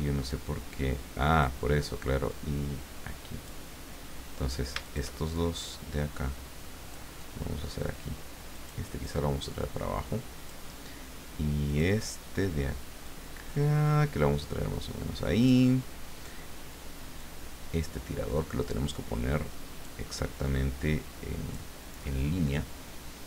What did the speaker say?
Yo no sé por qué. Ah, por eso, claro. Y aquí. Entonces, estos dos de acá. Vamos a hacer aquí. Este quizá lo vamos a traer para abajo. Y este de acá, que lo vamos a traer más o menos ahí. Este tirador que lo tenemos que poner exactamente en línea.